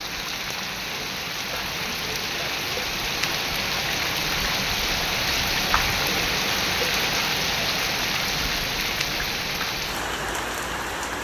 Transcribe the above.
(no speech)